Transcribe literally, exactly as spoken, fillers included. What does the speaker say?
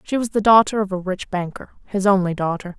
She was the daughter of a rich banker, his only daughter.